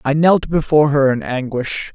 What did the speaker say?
I knelt before her in anguish,